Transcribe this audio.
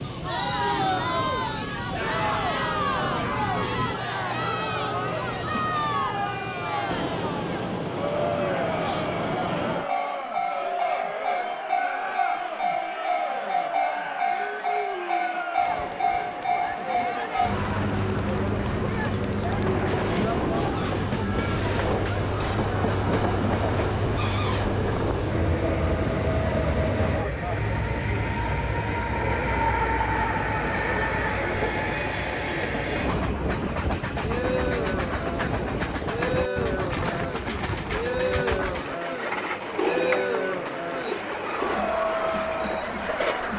(no speech)